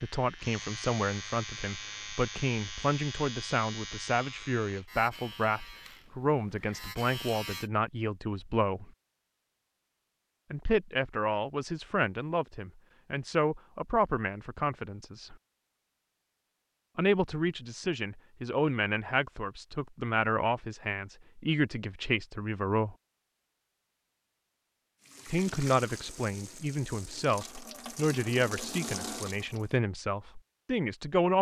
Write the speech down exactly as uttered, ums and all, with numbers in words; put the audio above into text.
The taunt came from somewhere in front of him, but Cain, plunging toward the sound with the savage fury of baffled wrath, roamed against a blank wall that did not yield to his blow. And Pitt, after all, was his friend and loved him, and so a proper man for confidences. Unable to reach a decision, his own men and Hagthorpe's took the matter off his hands, eager to give chase to Rivarol. Cain could not have explained, even to himself, nor did he ever seek an explanation within himself. "The thing is to go and